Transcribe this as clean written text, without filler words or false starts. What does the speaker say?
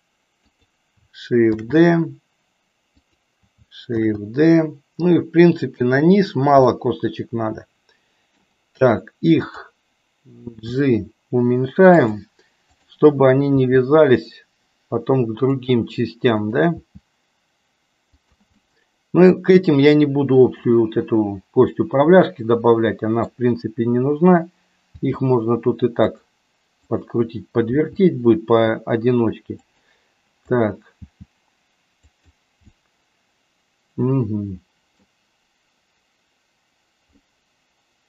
Shift-D, Shift-D. Ну и в принципе на низ мало косточек надо. Так, их G уменьшаем, чтобы они не вязались потом к другим частям, да? Ну и к этим я не буду общую вот эту кость управляшки добавлять, она в принципе не нужна. Их можно тут и так подкрутить, подвертеть будет поодиночке. Так. Угу.